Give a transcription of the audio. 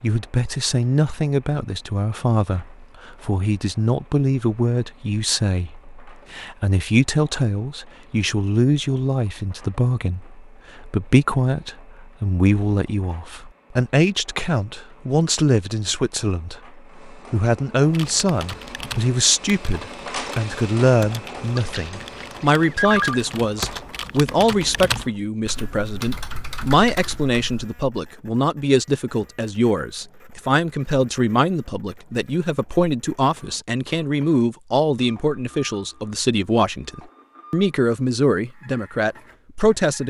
You had better say nothing about this to our father, for he does not believe a word you say. And if you tell tales, you shall lose your life into the bargain. But be quiet, and we will let you off." An aged count once lived in Switzerland, who had an only son, but he was stupid and could learn nothing. My reply to this was, "With all respect for you, Mr. President, my explanation to the public will not be as difficult as yours, if I am compelled to remind the public that you have appointed to office and can remove all the important officials of the city of Washington." Meeker of Missouri, Democrat, protested